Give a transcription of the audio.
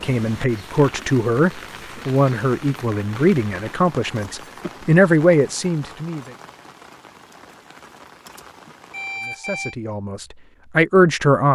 came and paid court to her, won her equal in breeding and accomplishments. In every way it seemed to me that necessity almost. I urged her on.